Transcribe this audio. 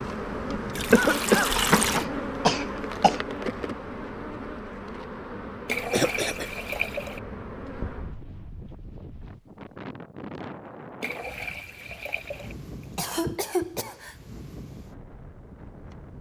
(no speech)